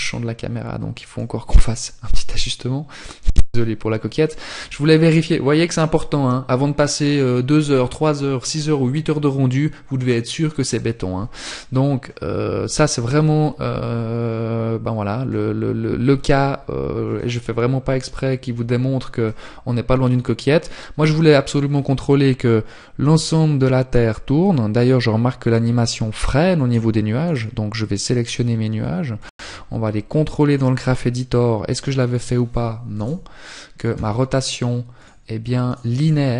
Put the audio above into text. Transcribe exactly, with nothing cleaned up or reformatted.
champ de la caméra, donc il faut encore qu'on fasse un petit ajustement. Désolé pour la coquette. Je voulais vérifier. Vous voyez que c'est important, hein. Avant de passer euh, deux heures, trois heures, six heures ou huit heures de rendu, vous devez être sûr que c'est béton, hein. Donc euh, ça c'est vraiment euh, ben voilà le, le, le, le cas. Euh, et je fais vraiment pas exprès, qui vous démontre que on n'est pas loin d'une coquillette. Moi je voulais absolument contrôler que l'ensemble de la Terre tourne. D'ailleurs je remarque que l'animation freine au niveau des nuages, donc je vais sélectionner mes nuages. On va les contrôler dans le Graph Editor. Est-ce que je l'avais fait ou pas? Non. Que ma rotation est bien linéaire.